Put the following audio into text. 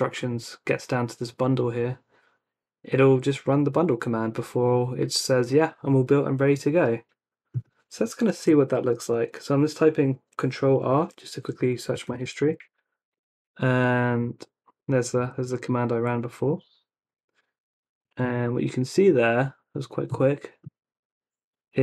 instructions gets down to this bundle here, it'll just run the bundle command before it says, yeah, I'm all built and ready to go. So let's kind of see what that looks like. So I'm just typing Control-R just to quickly search my history. And there's the command I ran before. And what you can see there, that was quite quick,